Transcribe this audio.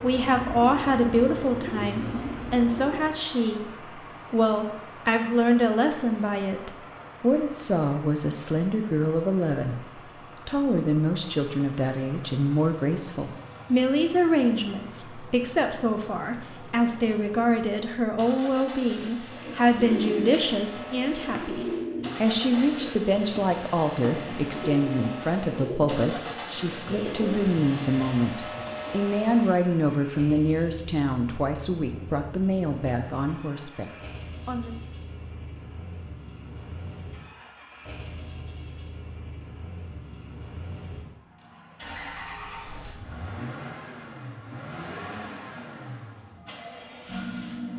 We have all had a beautiful time, and so has she. Well, I've learned a lesson by it. What it saw was a slender girl of 11, taller than most children of that age and more graceful. Millie's arrangements, except so far as they regarded her own well-being, had been judicious and happy. As she reached the bench-like altar extending in front of the pulpit, she slipped to her knees a moment. A man riding over from the nearest town twice a week brought the mail back on horseback.